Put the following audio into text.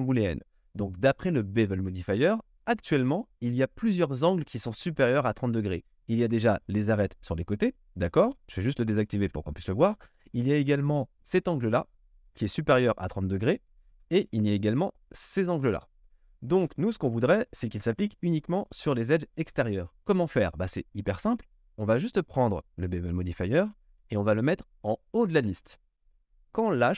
booléenne. Donc d'après le bevel modifier, actuellement, il y a plusieurs angles qui sont supérieurs à 30 degrés. Il y a déjà les arêtes sur les côtés, d'accord? Je vais juste le désactiver pour qu'on puisse le voir. Il y a également cet angle-là, qui est supérieur à 30 degrés, et il y a également ces angles-là. Donc nous, ce qu'on voudrait, c'est qu'il s'applique uniquement sur les edges extérieurs. Comment faire? C'est hyper simple. On va juste prendre le bevel modifier et on va le mettre en haut de la liste. Quand on lâche,